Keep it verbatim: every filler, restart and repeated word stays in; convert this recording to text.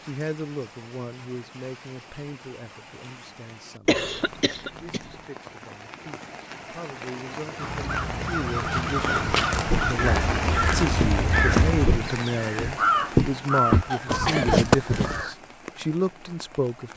He had the look of one who is making a painful effort to understand something. Reese was fixed upon the future, probably resulting from the peculiar conditions of her life. Sissy, the aged familiar, was marked with a singular diffidence. She looked and spoke of